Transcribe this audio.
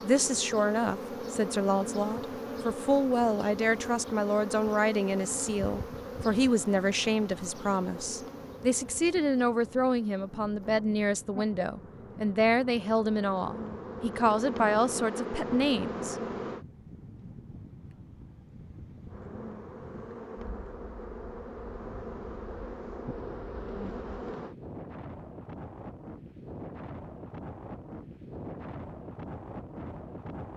"This is sure enough," said Sir Launcelot, "for full well I dare trust my lord's own writing and his seal, for he was never shamed of his promise." They succeeded in overthrowing him upon the bed nearest the window, and there they held him in awe. He calls it by all sorts of pet names.